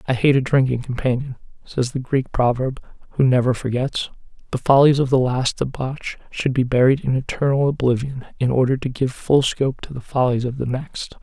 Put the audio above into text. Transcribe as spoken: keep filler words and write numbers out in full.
I hate a drinking companion, says the Greek proverb, who never forgets. The follies of the last debauch should be buried in eternal oblivion in order to give full scope to the follies of the next.